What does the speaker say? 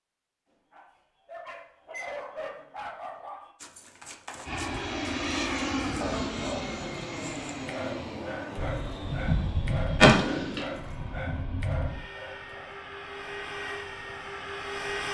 (no speech)